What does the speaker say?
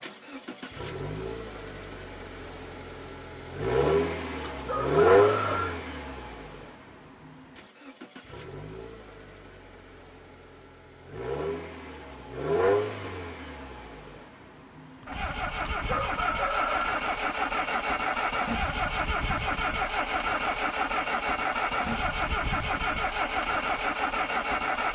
(no speech)